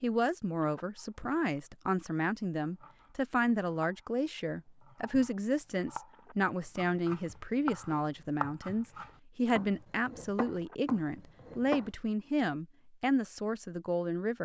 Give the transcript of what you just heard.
He was, moreover, surprised, on surmounting them, to find that a large glacier, of whose existence, notwithstanding his previous knowledge of the mountains, he had been absolutely ignorant, lay between him and the source of the Golden River.